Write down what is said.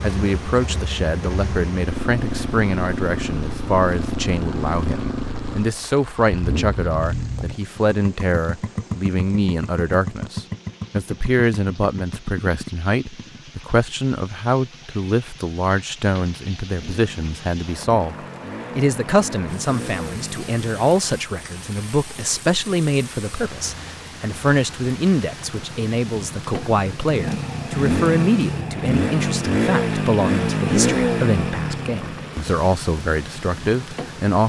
As we approached the shed, the leopard made a frantic spring in our direction as far as the chain would allow him, and this so frightened the chukadar that he fled in terror, leaving me in utter darkness. As the piers and abutments progressed in height, the question of how to lift the large stones into their positions had to be solved. It is the custom in some families to enter all such records in a book especially made for the purpose, and furnished with an index which enables the Kukwai player to refer immediately to any interesting fact belonging to the history of any past game. These are also very destructive, and often